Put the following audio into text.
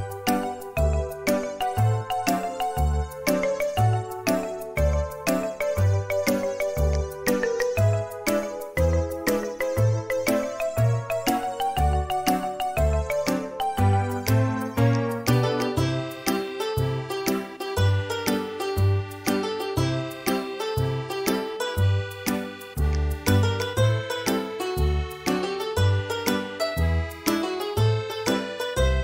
(no speech)